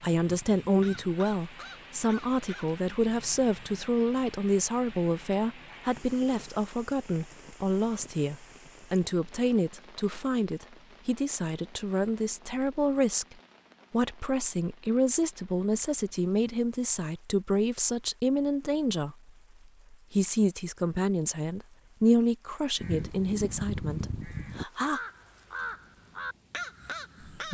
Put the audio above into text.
I understand only too well. Some article that would have served to throw light on this horrible affair had been left or forgotten or lost here, and to obtain it, to find it, he decided to run this terrible risk. What pressing, irresistible necessity made him decide to brave such imminent danger? He seized his companion's hand, nearly crushing it in his excitement. "Ah!"